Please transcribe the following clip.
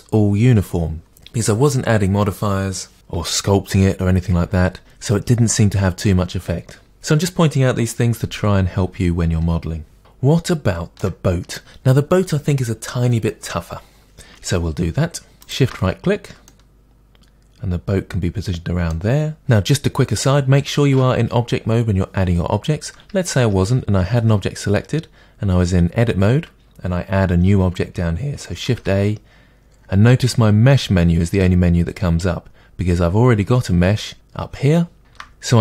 all uniform, because I wasn't adding modifiers or sculpting it or anything like that, so it didn't seem to have too much effect. So I'm just pointing out these things to try and help you when you're modelling. What about the boat? Now the boat I think is a tiny bit tougher. So we'll do that. Shift right click, and the boat can be positioned around there. Now just a quick aside, make sure you are in object mode when you're adding your objects. Let's say I wasn't and I had an object selected and I was in edit mode and I add a new object down here. So Shift A, and notice my mesh menu is the only menu that comes up because I've already got a mesh up here.